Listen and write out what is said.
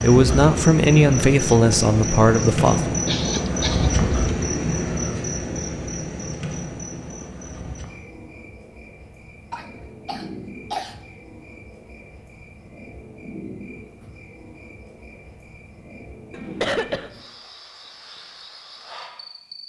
It was not from any unfaithfulness on the part of the father.